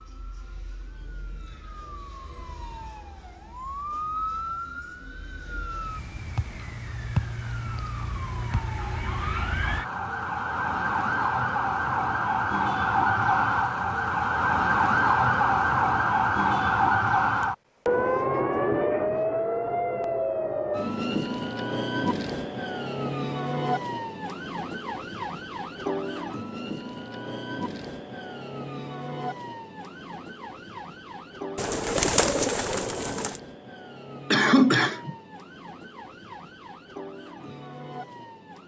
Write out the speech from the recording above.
(no speech)